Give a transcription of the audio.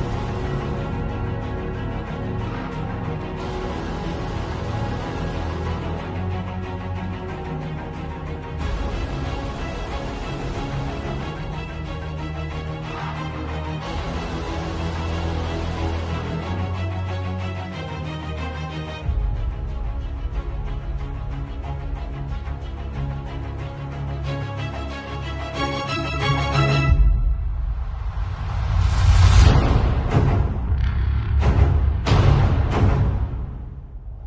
(no speech)